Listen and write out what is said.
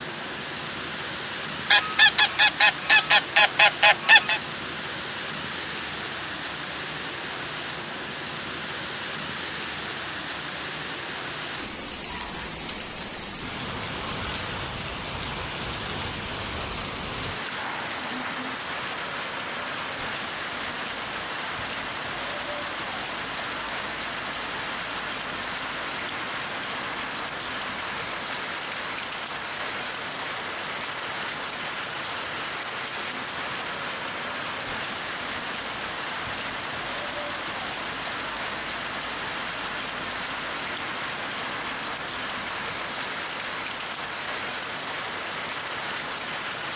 (no speech)